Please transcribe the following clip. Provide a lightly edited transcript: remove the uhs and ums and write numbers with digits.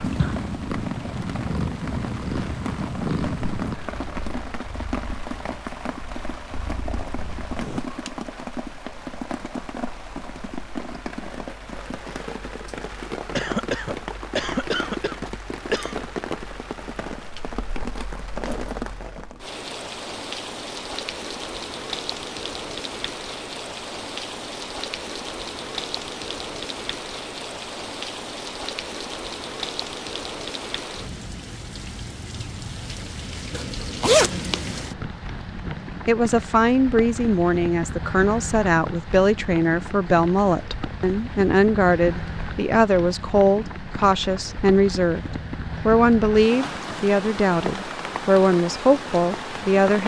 It was a fine, breezy morning as the Colonel set out with Billy Traynor for Belmullet, and unguarded, the other was cold, cautious, and reserved. Where one believed, the other doubted. Where one was hopeful, the other